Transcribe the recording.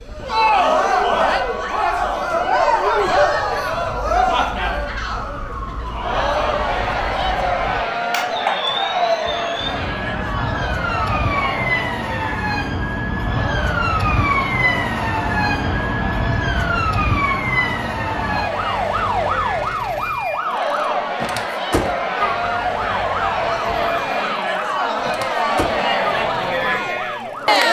(no speech)